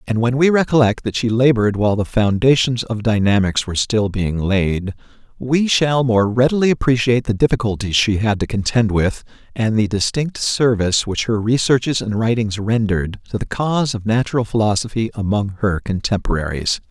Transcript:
And when we recollect that she labored while the foundations of dynamics were still being laid, we shall more readily appreciate the difficulties she had to contend with and the distinct service which her researches and writings rendered to the cause of natural philosophy among her contemporaries.